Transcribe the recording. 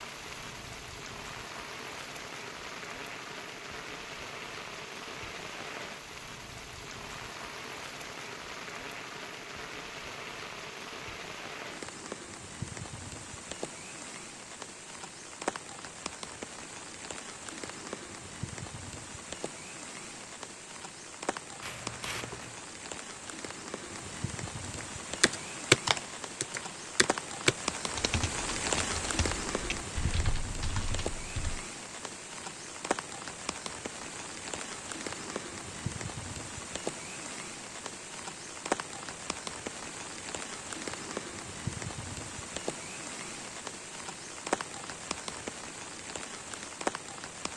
(no speech)